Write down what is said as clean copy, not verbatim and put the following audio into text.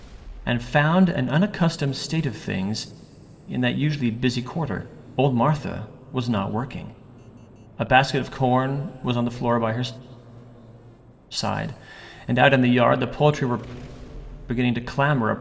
and found an unaccustomed state of things in that usually busy quarter. Old Martha was not working. A basket of corn was on the floor by her side, and out in the yard the poultry were beginning to clamor